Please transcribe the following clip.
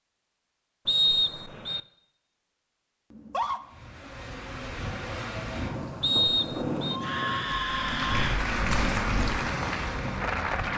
(no speech)